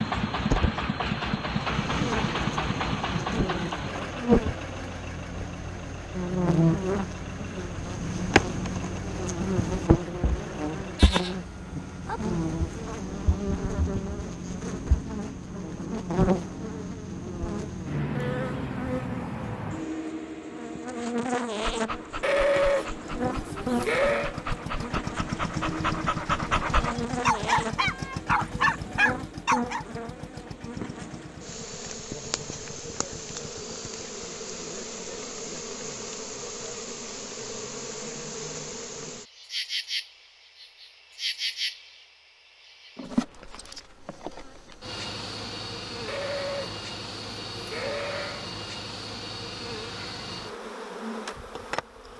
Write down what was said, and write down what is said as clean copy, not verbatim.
(no speech)